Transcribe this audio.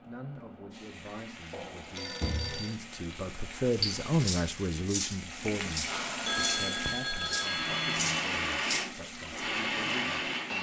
none of which advised him that he needs to, but preferred his own rash resolution before them, which had cast him upon public inquiry, but considerably